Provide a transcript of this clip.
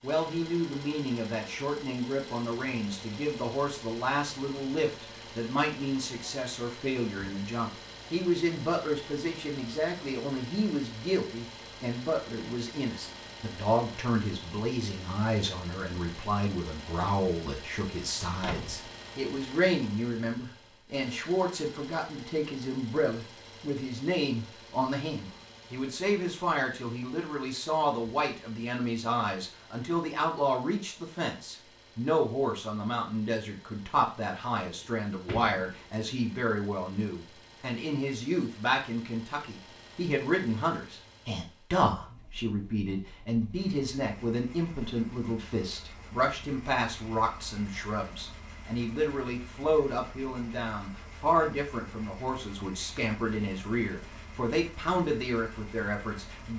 Well he knew the meaning of that shortening grip on the reins to give the horse the last little lift that might mean success or failure in the jump. He was in Butler's position exactly, only he was guilty and Butler was innocent. The dog turned his blazing eyes on her and replied with a growl that shook his sides. It was raining, you remember, and Schwartz had forgotten to take his umbrella with his name on the handle. He would save his fire till he literally saw the white of the enemy's eyes, until the outlaw reached the fence. No horse on the mountain desert could top that high a strand of wire, as he very well knew. And in his youth, back in Kentucky, he had ridden hunters. And dog, she repeated, and beat his neck with an impotent little fist, brushed him past rocks and shrubs, and he literally flowed uphill and down, far different from the horses which scampered in his rear, for they pounded the earth with their efforts,